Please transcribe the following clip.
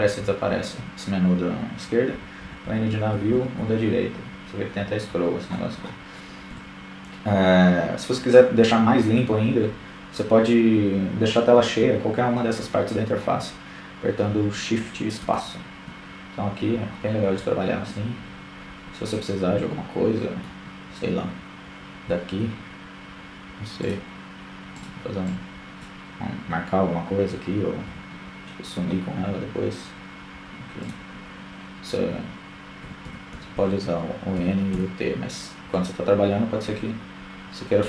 Desaparece esse menu da esquerda, vai indo de navio ou da direita. Você vê que tem até scroll esse negócio aqui. Se você quiser deixar mais limpo ainda, você pode deixar a tela cheia, qualquer uma dessas partes da interface, apertando Shift e espaço. Então aqui é bem legal de trabalhar assim. Se você precisar de alguma coisa, sei lá, daqui, não sei, marcar alguma coisa aqui, ou tipo, sumir com ela depois. Aqui. Você pode usar o N e o T, mas quando você está trabalhando pode ser que você queira